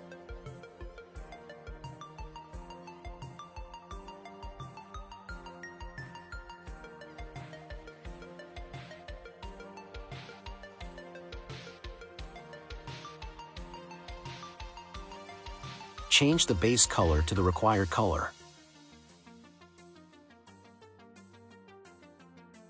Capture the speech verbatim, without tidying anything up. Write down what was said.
Change the base color to the required color.